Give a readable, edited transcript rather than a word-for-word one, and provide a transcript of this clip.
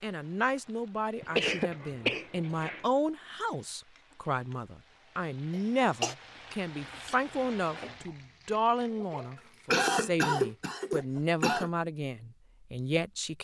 And a nice nobody I should have been. In my own house, cried Mother. I never can be thankful enough to darling Lorna for saving me, who would never come out again. And yet she